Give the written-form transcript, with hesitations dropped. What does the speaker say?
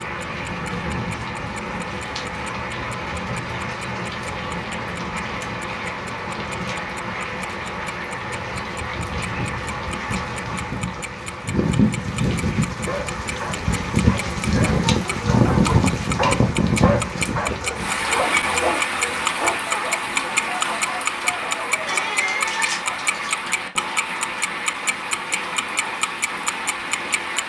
(no speech)